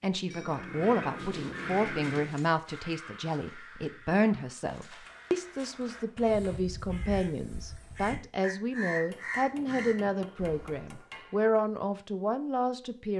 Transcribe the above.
and she forgot all about putting the forefinger in her mouth to taste the jelly. It burned her so. At least this was the plan of his companions, but, as we know, Haddon had another program, whereon after one last appearance